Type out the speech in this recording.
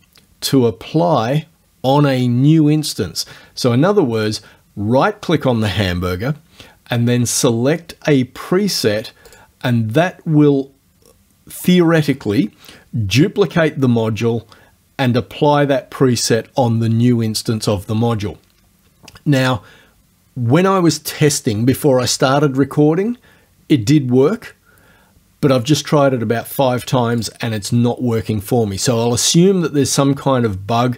to apply on a new instance. So in other words, right-click on the hamburger and then select a preset, and that will theoretically duplicate the module and apply that preset on the new instance of the module. Now, when I was testing before I started recording, it did work, but I've just tried it about 5 times and it's not working for me. So I'll assume that there's some kind of bug